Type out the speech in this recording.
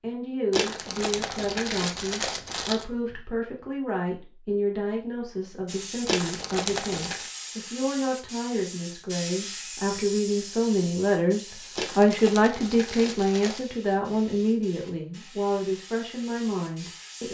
And you, dear clever Donkey, are proved perfectly right in your diagnosis of the sentiment of the case. If you're not tired, Miss Grey, after reading so many letters, I should like to dictate my answer to that one immediately, while it is fresh in my mind.